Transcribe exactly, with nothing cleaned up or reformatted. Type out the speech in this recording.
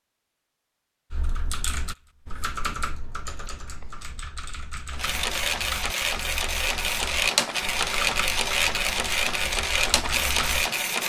(no speech)